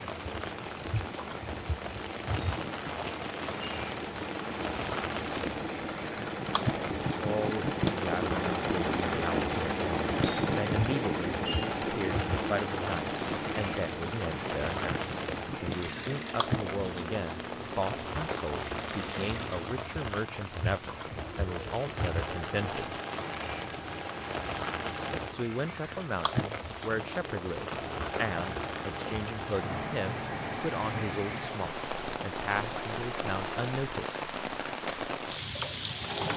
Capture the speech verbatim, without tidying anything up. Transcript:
Up in the world again, bought and sold, became a richer merchant than ever, and was altogether contented. So he went up a mountain where a shepherd lived, and, exchanging clothes with him, put on his old smock, and passed into the town unnoticed.